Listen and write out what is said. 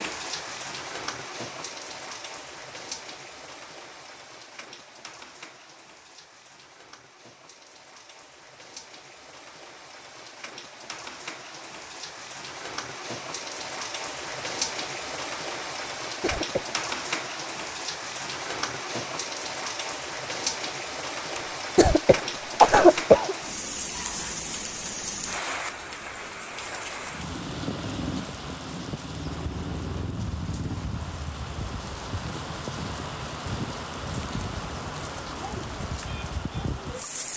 (no speech)